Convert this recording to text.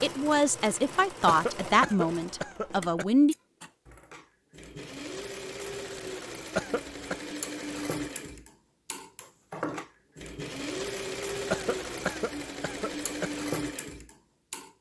It was as if I thought at that moment of a windy...